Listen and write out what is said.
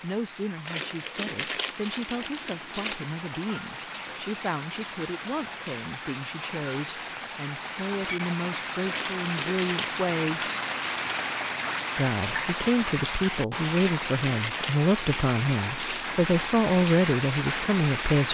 No sooner had she said it than she felt herself quite another being. She found she could at once say anything she chose, and say it in the most graceful and brilliant way. God, he came to the people who waited for him and looked upon him, for they saw already that he was coming apace